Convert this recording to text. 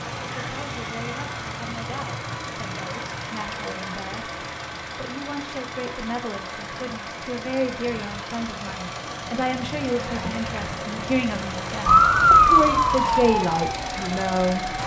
Because the day has no doubt, said Rose, naturally embarrassed. "But you once showed great benevolence and goodness to a very dear young friend of mine, and I am sure you will take an interest in hearing of me again." "Wait for daylight, you know."